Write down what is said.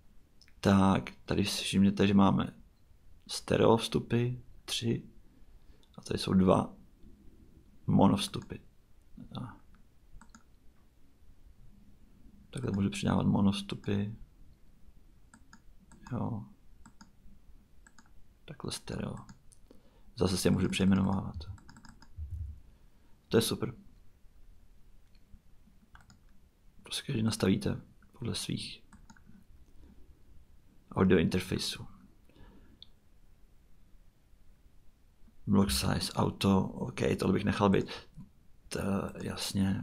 Tak, tady si všimněte, že máme stereo vstupy 3 a tady jsou 2 mono vstupy. Takhle můžu přidávat mono vstupy. Jo. Takhle stereo. Zase si je můžu přejmenovávat. To je super. To si každý nastavíte podle svých audio interfaceů. Block size, auto, OK, tohle bych nechal být. Jasně.